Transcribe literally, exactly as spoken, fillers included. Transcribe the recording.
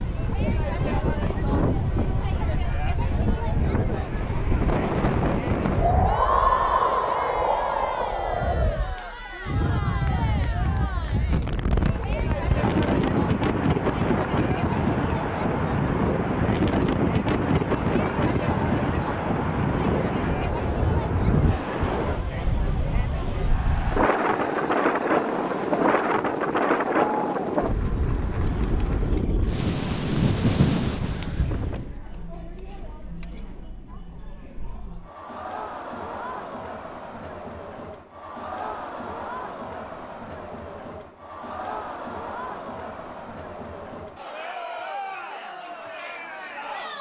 (no speech)